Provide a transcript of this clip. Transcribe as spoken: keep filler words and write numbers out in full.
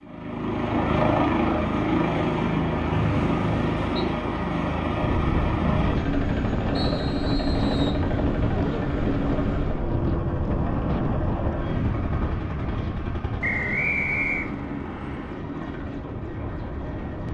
(no speech)